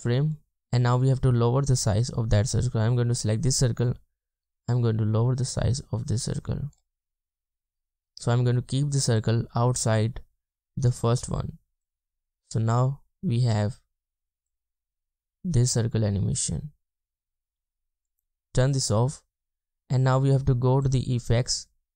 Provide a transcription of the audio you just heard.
frame, and now we have to lower the size of that circle. I'm going to select this circle. I'm going to lower the size of this circle. So I'm going to keep the circle outside the first one. So now we have this circle animation. Turn this off, and now we have to go to the effects